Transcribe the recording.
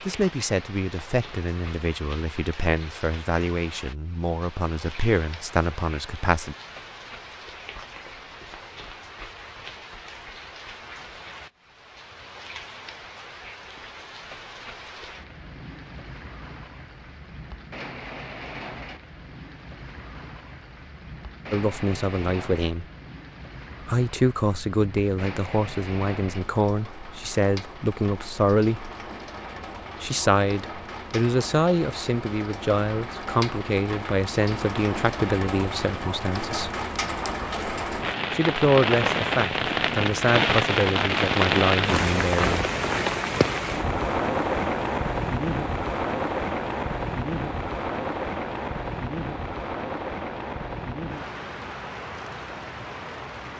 This may be said to be a defect in an individual if he depends for his valuation more upon his appearance than upon his capacity. The roughness of a life with him. I too cost a good deal like the horses and wagons and corn, she said, looking up sorrowfully. She sighed. It was a sigh of sympathy with Giles, complicated by a sense of the intractability of circumstances. She deplored less the fact than the sad possibility that might lie hidden therein.